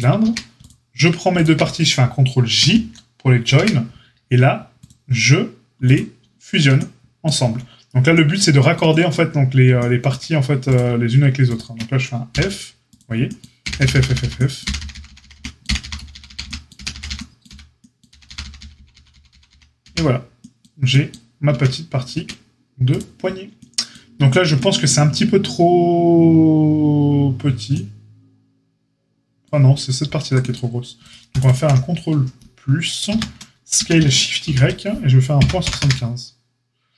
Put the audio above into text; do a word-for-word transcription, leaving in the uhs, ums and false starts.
Dinde. Je prends mes deux parties, je fais un contrôle J pour les join, et là, je les fusionne ensemble. Donc là, le but, c'est de raccorder en fait donc les, euh, les parties en fait euh, les unes avec les autres. Donc là, je fais un F, vous voyez, F, F, F, F, F. Et voilà, j'ai ma petite partie de poignée. Donc là, je pense que c'est un petit peu trop petit. Ah non, c'est cette partie-là qui est trop grosse. Donc on va faire un contrôle plus, scale shift Y, et je vais faire un point soixante-quinze.